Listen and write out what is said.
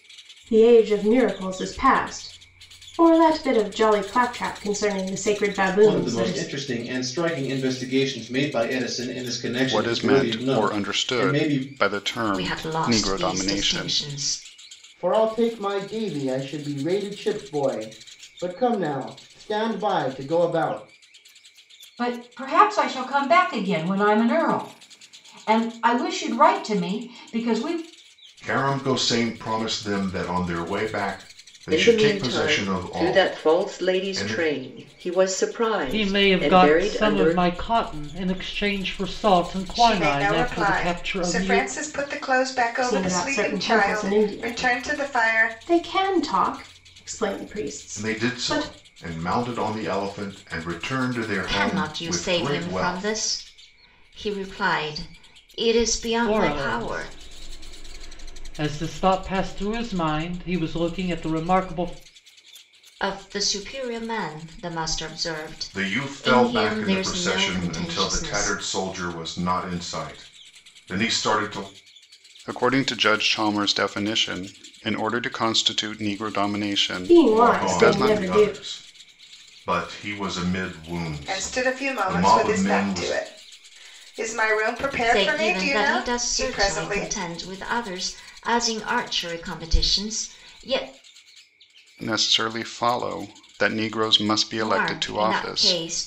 The age of miracles is past. Or that bit of jolly claptrap concerning the sacred baboons. One of the most interesting and striking investigations made by Edison in this connection. What is meant or understood by the term Negro domination? For I'll take my Davy, I should be rated ship's boy. But come now, stand by to go about. But perhaps I shall come back again when I'm an earl. And I wish you'd write to me, because we've... Karam Gosain promised them that on their way back, they should take possession of all. Through that false lady's train, he was surprised. He may have got some of my cotton in exchange for salt and quinine after the capture of Sir Francis put the clothes back over the sleeping child, returned to the fire. They can talk, explained the priests. And they did so, and mounted on the elephant, and returned to their home with great wealth. Cannot you save him from this? He replied, "It is beyond my power." As this thought passed through his mind, he was looking at the remarkable... Of the superior man, the master observed. The youth fell back in the procession until the tattered soldier was not in sight. Then he started to... According to Judge Chalmers' definition, in order to constitute Negro domination, does not be others. But he was amid wounds. And stood a few moments with his back to it. Is my room prepared for me, do you know? He does certainly contend with others, as in archery competitions, yet necessarily follow that Negroes must be elected to office. In that case,